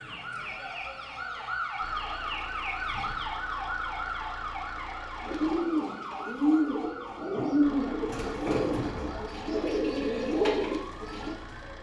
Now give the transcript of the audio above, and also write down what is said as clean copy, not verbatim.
(no speech)